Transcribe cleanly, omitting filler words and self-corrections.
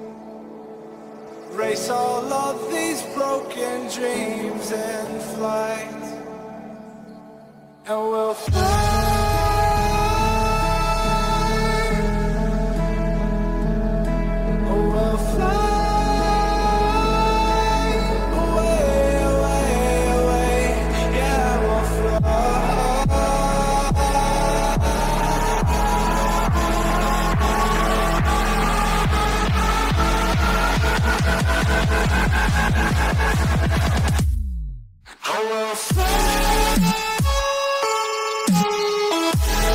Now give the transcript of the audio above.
Race all of these broken dreams in flight, and we'll fly.